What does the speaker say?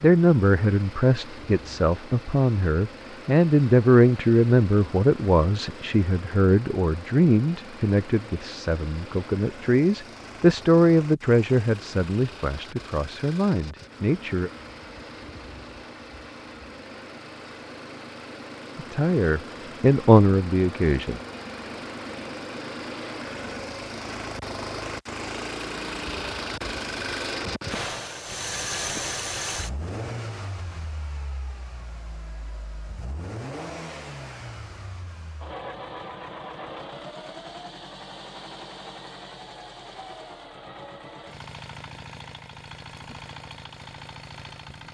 Their number had impressed itself upon her, and endeavoring to remember what it was she had heard or dreamed connected with 7 coconut trees, the story of the treasure had suddenly flashed across her mind. Nature attire in honor of the occasion.